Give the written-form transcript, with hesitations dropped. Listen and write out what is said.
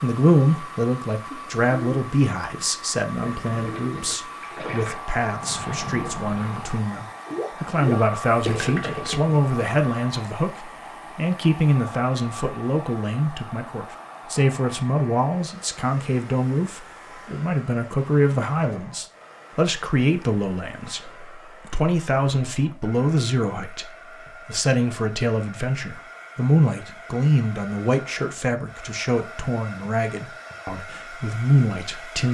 In the gloom, they looked like drab little beehives set in unplanned groups, with paths for streets wandering between them. I climbed about 1,000 feet, swung over the headlands of the Hook, and keeping in the 1,000-foot local lane, took my course. Save for its mud walls, its concave dome roof, it might have been a cookery of the highlands. Let us create the lowlands, 20,000 feet below the zero height, the setting for a tale of adventure. The moonlight gleamed on the white shirt fabric to show it torn and ragged, with moonlight tinted